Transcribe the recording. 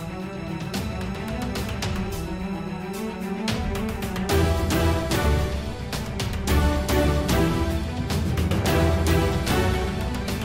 (no speech)